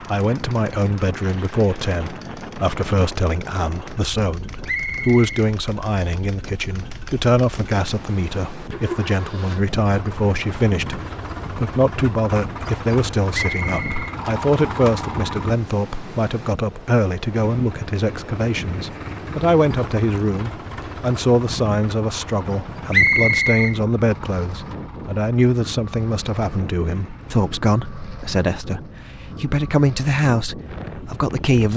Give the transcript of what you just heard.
I went to my own bedroom before 10, after first telling Anne, the servant, who was doing some ironing in the kitchen, to turn off the gas at the meter if the gentleman retired before she finished, but not to bother if they were still sitting up. I thought at first that Mr. Glenthorpe might have got up early to go and look at his excavations, but I went up to his room and saw the signs of a struggle and bloodstains on the bedclothes, and I knew that something must have happened to him. "Thorpe's gone," said Esther. "You'd better come into the house. I've got the key of